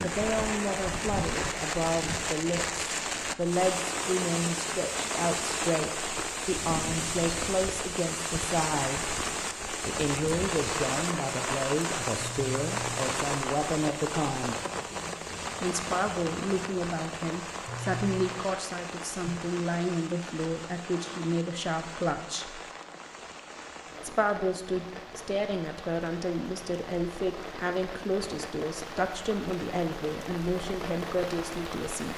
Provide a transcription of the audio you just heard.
The bone never fluttered above the lips. The legs remained stretched out straight. The arms lay close against the side. The injury was done by the blade of a spear or some weapon of the kind. And Spargo, looking about him, suddenly caught sight of something lying on the floor, at which he made a sharp clutch. Spargo stood staring at her until Mr. Elphick, having closed his doors, touched him on the elbow and motioned him courteously to a seat.